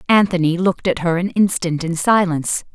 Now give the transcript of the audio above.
Anthony looked at her an instant in silence.